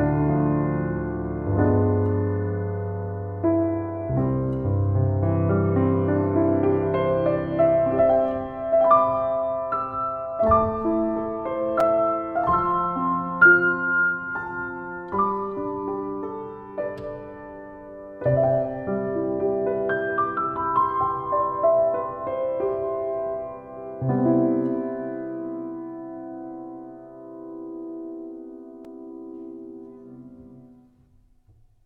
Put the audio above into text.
(no speech)